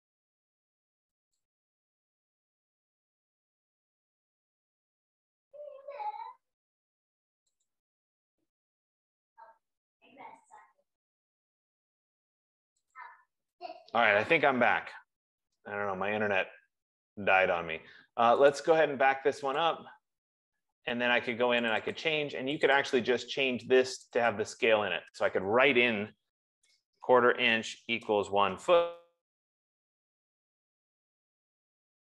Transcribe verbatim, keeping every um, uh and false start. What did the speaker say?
All right, I think I'm back. I don't know, my internet died on me. Uh, let's go ahead and back this one up. And then I could go in and I could change, and you could actually just change this to have the scale in it. So I could write in quarter inch equals one foot.